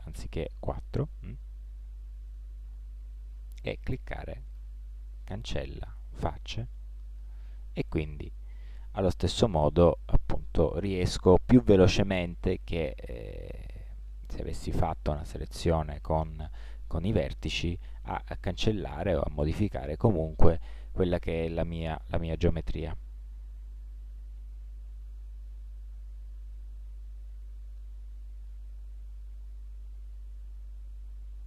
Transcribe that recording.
anziché 4 e cliccare cancella facce, e quindi allo stesso modo appunto riesco più velocemente che se avessi fatto una selezione con i vertici a cancellare o a modificare comunque quella che è la mia geometria.